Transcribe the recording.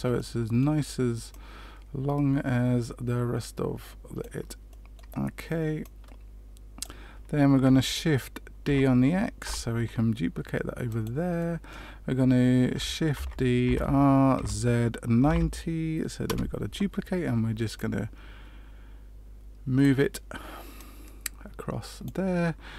so it's as nice as long as the rest of it. Okay, then we're going to shift D on the X so we can duplicate that over there. We're going to shift D RZ90, so then we've got to duplicate, and we're just going to move it across there.